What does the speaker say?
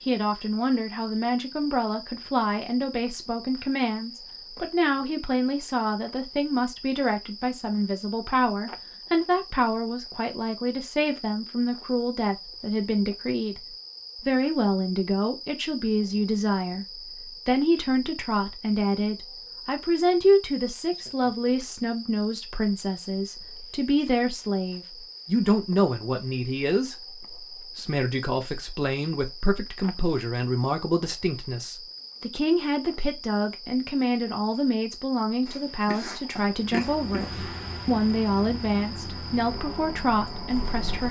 He had often wondered how the Magic Umbrella could fly and obey spoken commands, but now he plainly saw that the thing must be directed by some invisible power, and that power was quite likely to save them from the cruel death that had been decreed. "Very well, Indigo, it shall be as you desire." Then he turned to Trot and added: "I present you to the 6 lovely Snubnosed Princesses, to be their slave." "You don't know in what need he is," Smerdikoff explained with perfect composure and remarkable distinctness. The King had the pit dug and commanded all the maids belonging to the palace to try to jump over it. One they all advanced, knelt before Trot, and pressed her